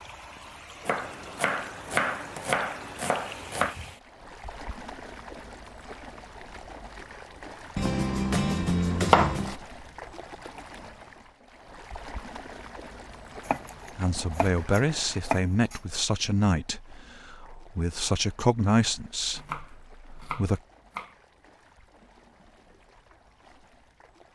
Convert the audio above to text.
Answered Bleoberis, if they met with such a knight, with such a cognizance, with a